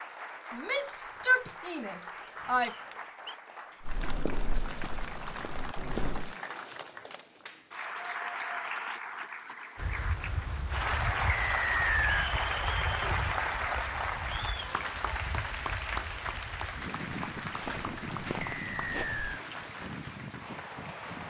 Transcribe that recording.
Mr. Penis,